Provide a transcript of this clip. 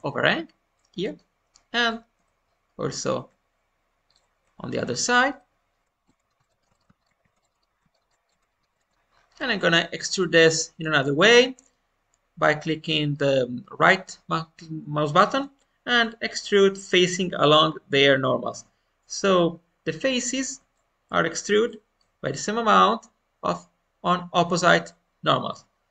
overhang here, and also on the other side. And I'm gonna extrude this in another way by clicking the right mouse button and extrude facing along their normals. So the faces are extruded by the same amount on opposite normals.